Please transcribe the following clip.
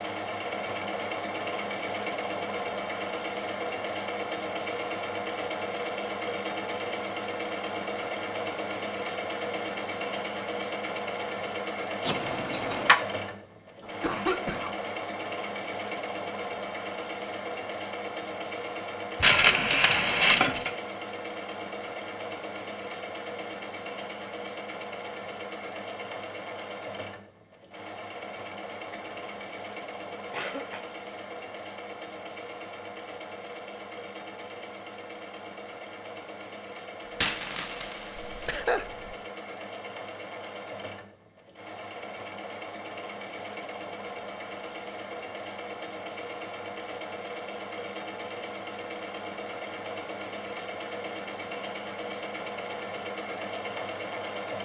(no speech)